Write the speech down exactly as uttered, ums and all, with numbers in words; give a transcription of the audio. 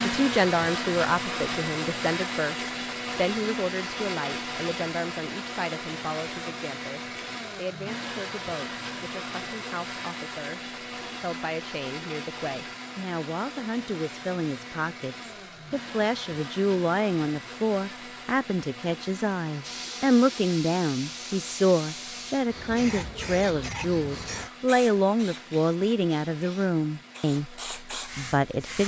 The two gendarmes who were opposite to him descended first. Then he was ordered to alight, and the gendarmes on each side of him followed his example. They advanced toward the boat, which a custom-house officer held by a chain near the quay. Now, while the hunter was filling his pockets, the flash of a jewel lying on the floor happened to catch his eye, and looking down, he saw that a kind of trail of jewels lay along the floor leading out of the room. But it fitted